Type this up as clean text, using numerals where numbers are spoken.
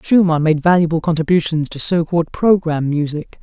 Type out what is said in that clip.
Schumann made valuable contributions to so-called program music.